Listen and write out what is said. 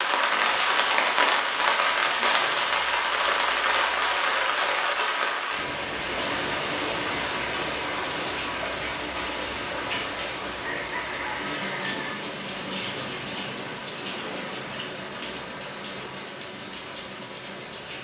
(no speech)